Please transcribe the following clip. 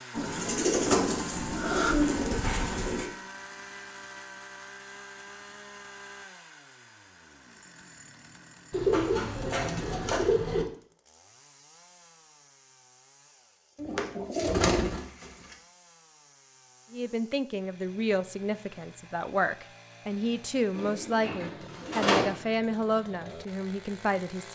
He had been thinking of the real significance of that work, and he too, most likely, had Agafea Mikhailovna to whom he confided his